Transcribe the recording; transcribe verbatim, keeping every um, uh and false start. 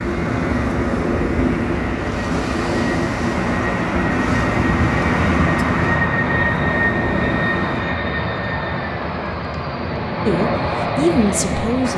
Even supposing